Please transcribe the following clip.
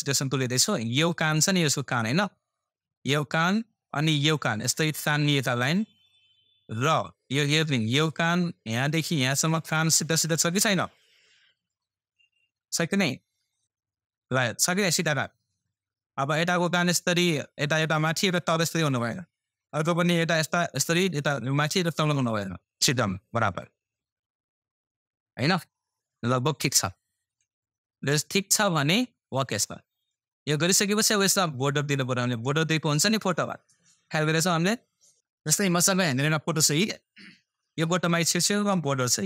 जस्तो तुले देख्छौ यो कान छ नि यसको कान हैन यो कान अनि यो कान यस्तै तानिएता लाइन र यो हेर्दिङ यो कान यहाँदेखि यहाँसम्म कान सिधा सिधा छ कि छैन छ कि नै ल छ कि सिधा कान अब यताको कान यसरी यता यता माथि र तल यस्तै हुनु भएन अर्को पनि यता यस्ता यसरी यता माथि र तल हुनु भएन सिधा बराबर हैन लगभग ठीक छ ठीक छ भने वाक्य छ यो गरिसकेपछि अब यसमा बोर्डर दिनु पर्यो हामीले बोर्डर दिएको हुन्छ नि फोटोमा ख्याल गरेछ हामीले जस्तै मसँग हेर्ने फोटो छ यो फोटोमा छेउछेउमा बोर्डर छ